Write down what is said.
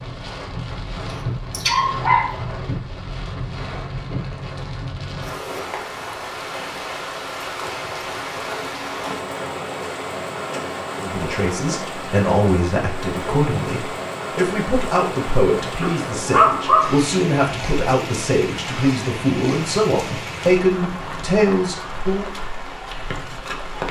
Traces, and always acted accordingly. If we put out the poet to please the sage, we'll soon have to put out the sage to please the fool, and so on. Hagen, Tails,